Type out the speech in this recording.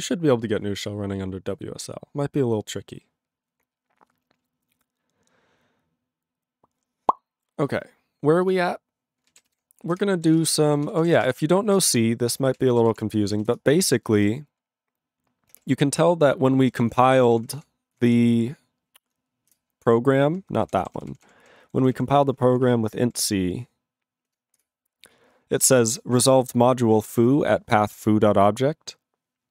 Should be able to get New Shell running under WSL. Might be a little tricky. Okay, where are we at? We're going to do some... Oh yeah, if you don't know C, this might be a little confusing, but basically, you can tell that when we compiled the program, not that one, when we compiled the program with int C, it says resolved module foo at path foo.object.